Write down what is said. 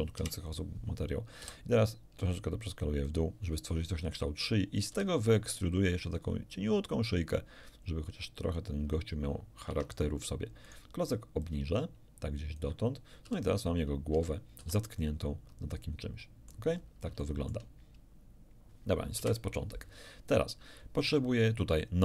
początkujących osób materiał. I teraz troszeczkę to przeskaluję w dół, żeby stworzyć coś na kształt szyi i z tego wyekstruduję jeszcze taką cieniutką szyjkę, żeby chociaż trochę ten gościu miał charakteru w sobie. Klocek obniżę, tak gdzieś dotąd, no i teraz mam jego głowę zatkniętą na takim czymś. Ok? Tak to wygląda. Dobra, więc to jest początek. Teraz potrzebuję tutaj